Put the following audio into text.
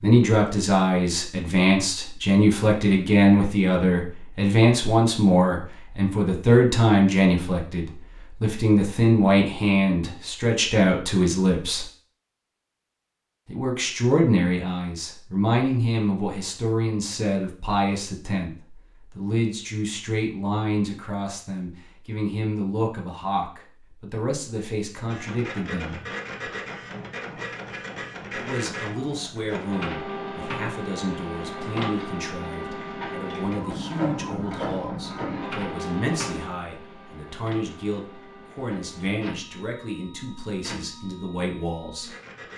Then he dropped his eyes, advanced, genuflected again with the other, advanced once more, and for the third time genuflected, lifting the thin white hand stretched out to his lips. They were extraordinary eyes, reminding him of what historians said of Pius X. The lids drew straight lines across them, giving him the look of a hawk, but the rest of the face contradicted them. It was a little square room with half a dozen doors plainly contrived out of one of the huge old halls, for it was immensely high, and the tarnished gilt cornice vanished directly in two places into the white walls.